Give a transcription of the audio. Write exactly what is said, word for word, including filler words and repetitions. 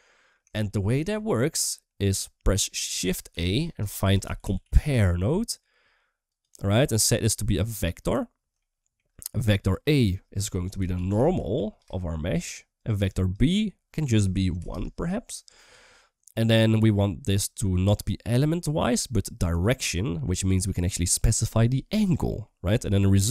And the way that works is press Shift A and find a compare node. All right, and set this to be a vector. Vector A is going to be the normal of our mesh, and vector B can just be one perhaps. And then we want this to not be element wise, but direction, which means we can actually specify the angle, right? And then the result